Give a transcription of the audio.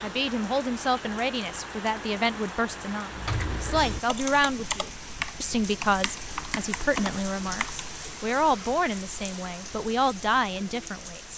I bade him hold himself in readiness for that the event would burst anon. Slife, I'll be round with you. Interesting because, as he pertinently remarks, we are all born in the same way, but we all die in different ways.